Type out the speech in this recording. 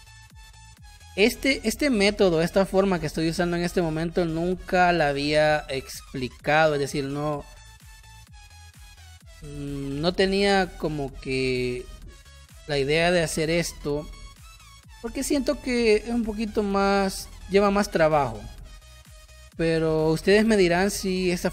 Este método, esta forma que estoy usando en este momento, nunca la había explicado. Es decir, no tenía como que la idea de hacer esto, porque siento que es un poquito más, lleva más trabajo. Pero ustedes me dirán si esta